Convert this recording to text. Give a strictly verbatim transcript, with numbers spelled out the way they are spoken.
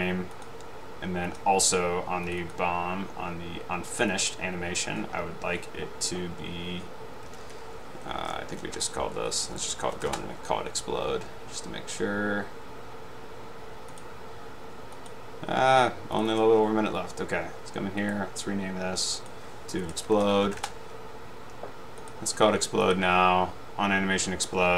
and then also on the bomb, on the unfinished animation, I would like it to be, uh, I think we just called this, let's just call it, go and call it explode, just to make sure. Ah, only a little over a minute left. Okay, let's come in here, let's rename this to explode. Let's call it explode now, on animation explode.